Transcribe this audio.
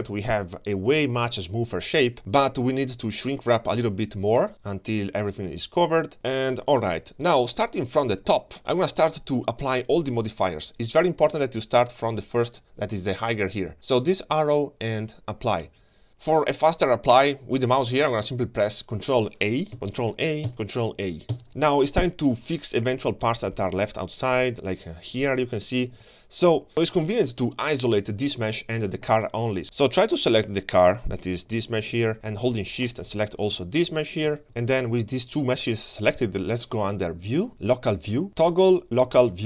we have a way much smoother shape, but we need to shrink wrap a little bit more until everything is covered. And alright, now starting from the top, I'm gonna start to apply all the modifiers. It's very important that you start from the first, that is the higher here. So this arrow and apply. For a faster apply with the mouse here, I'm gonna simply press Ctrl-A, Ctrl-A, Ctrl-A. Now it's time to fix eventual parts that are left outside, like here you can see. So it's convenient to isolate this mesh and the car only. So try to select the car, that is this mesh here, and holding Shift and select also this mesh here. And then with these two meshes selected, let's go under View, Local View, Toggle Local View.